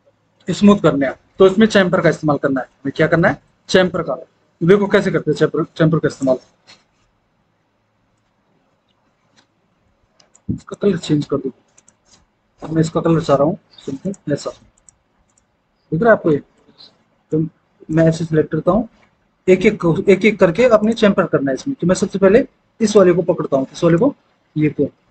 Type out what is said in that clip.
Smooth करने हैं तो इसमें चैम्पर का इस्तेमाल करना है। हमें क्या करना है, चैम्पर का। देखो कैसे करते हैं चैम्पर का इस्तेमाल। इसका कलर चेंज कर दो, मैं इसका कलर चाह रहा हूँ सिंपल ऐसा, दिख रहा है आपको ये। तो मैं ऐसे सिलेक्ट करता हूँ, एक एक करके अपने चैम्पर करना है इसमें। तो मैं सबसे पहले इस वाले को पकड़ता हूँ, इस वाले को, ये को